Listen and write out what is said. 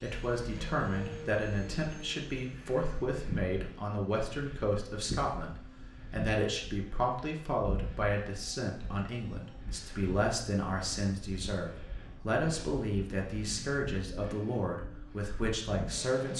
It was determined that an attempt should be forthwith made on the western coast of Scotland, and that it should be promptly followed by a descent on England, to be less than our sins deserve. Let us believe that these scourges of the Lord, with which like servants